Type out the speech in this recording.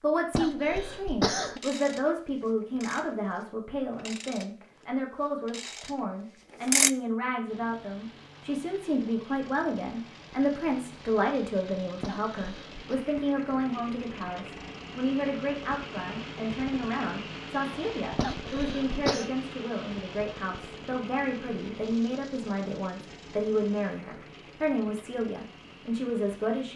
But what seemed very strange was that those people who came out of the house were pale and thin, and their clothes were torn and hanging in rags about them. She soon seemed to be quite well again, and the prince, delighted to have been able to help her, was thinking of going home to the palace, when he heard a great outcry, and turning around, saw Celia, who was being carried against her will into the great house, so very pretty that he made up his mind at once that he would marry her. Her name was Celia, and she was as good as she